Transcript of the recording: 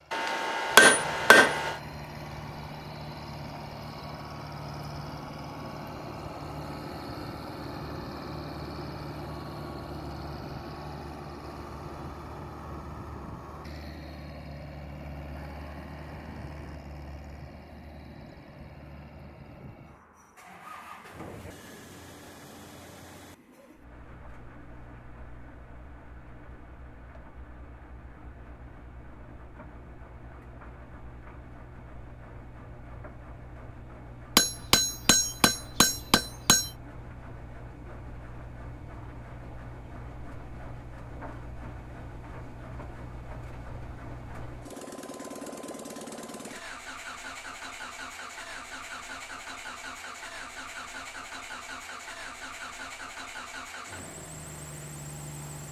(no speech)